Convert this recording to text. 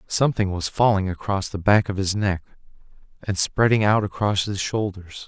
Something was falling across the back of his neck and spreading out across his shoulders.